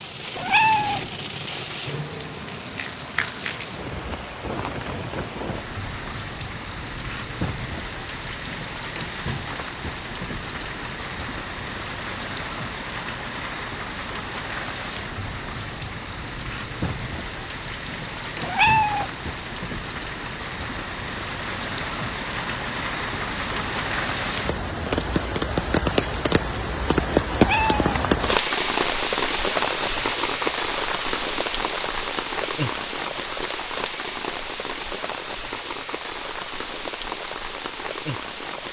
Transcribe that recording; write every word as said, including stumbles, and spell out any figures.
Mm.